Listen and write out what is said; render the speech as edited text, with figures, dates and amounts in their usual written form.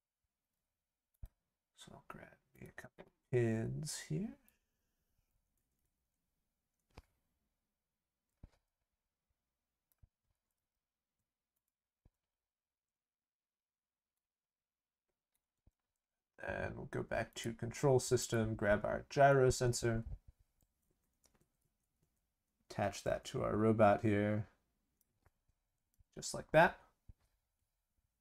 So I'll grab me a couple of pins here. And we'll go back to control system, grab our gyro sensor, attach that to our robot here, just like that.